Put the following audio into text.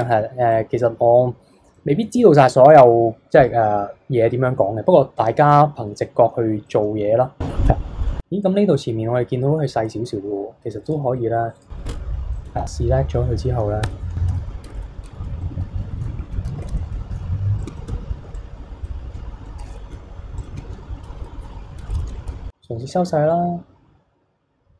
係其實我未必知道晒所有即係嘢點樣講嘅，不過大家憑直覺去做嘢啦。咦，咁呢度前面我哋見到佢細少少嘅喎，其實都可以啦。select 咗佢之後咧，嘗試收細啦。